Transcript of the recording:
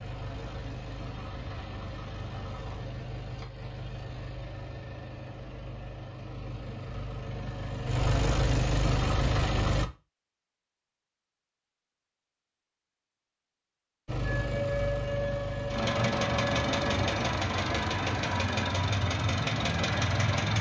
(no speech)